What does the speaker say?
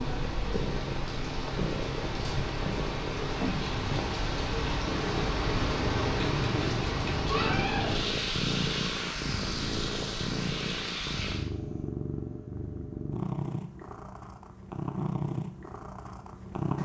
(no speech)